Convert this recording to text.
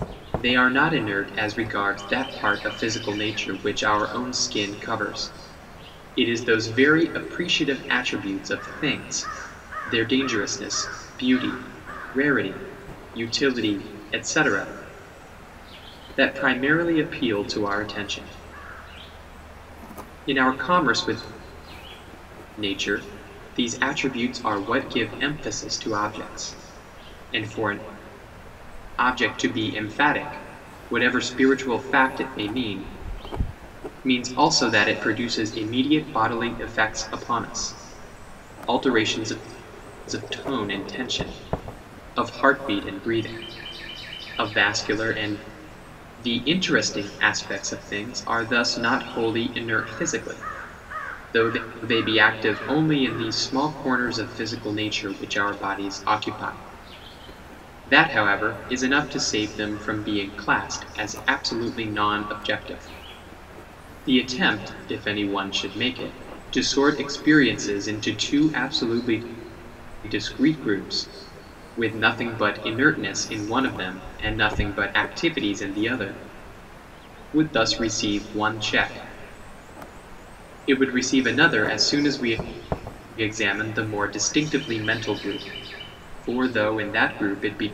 They are not inert as regards that part of physical nature which our own skin covers. It is those very appreciative attributes of things, their dangerousness, beauty, rarity, utility, etc., that primarily appeal to our attention. In our commerce with nature, these attributes are what give emphasis to objects, and for an object to be emphatic, whatever spiritual fact it may mean, means also that it produces immediate bodily effects upon us, alterations of tone and tension, of heartbeat and breathing, of vascular and the interesting aspects of things are thus not wholly inert physically, though they be active only in these small corners of physical nature which our bodies occupy. That, however, is enough to save them from being classed as absolutely non-objective. The attempt, if anyone should make it, to sort experiences into two absolutely discrete groups, with nothing but inertness in one of them and nothing but activities in the other, would thus receive one check. It would receive another as soon as we examine the more distinctively mental group, for though in that group it be